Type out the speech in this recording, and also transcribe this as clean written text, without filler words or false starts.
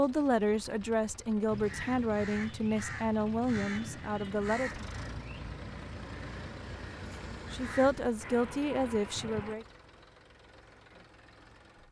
pulled the letters addressed in Gilbert's handwriting to Miss Anna Williams out of the letter pack. She felt as guilty as if she were breaking.